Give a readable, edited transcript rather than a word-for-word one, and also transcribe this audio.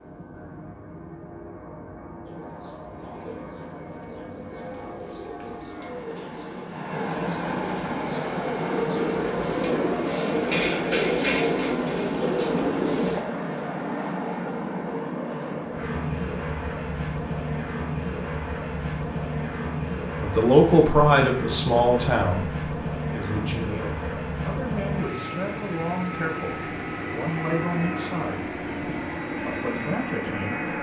But the local pride of the small town is a genial thing. Other neighbors travel along carefully, one light on each side. But when winter came,